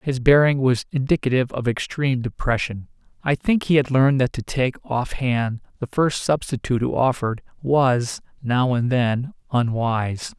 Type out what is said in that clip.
His bearing was indicative of extreme depression. I think he had learned that to take offhand the first substitute who offered was, now and then, unwise.